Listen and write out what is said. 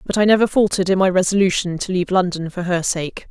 but I never faltered in my resolution to leave London for her sake.